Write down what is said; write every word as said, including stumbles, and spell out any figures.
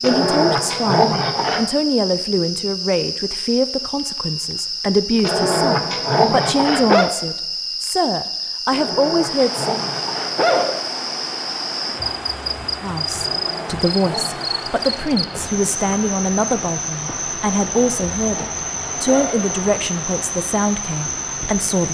When he told the squire, Antoniello flew into a rage with fear of the consequences and abused his son. But Cienzo answered, "Sir, I have always heard so." House, to the voice, but the prince, who was standing on another balcony and had also heard it, turned in the direction whence the sound came and saw the